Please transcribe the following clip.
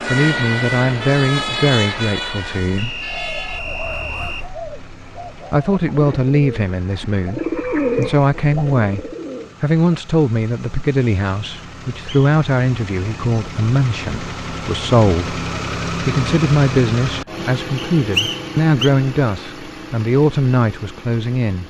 Believe me that I am very, very grateful to you. I thought it well to leave him in this mood, and so I came away, having once told me that the Piccadilly house, which throughout our interview he called a mansion, was sold. He considered my business as concluded, now growing dusk, and the autumn night was closing in.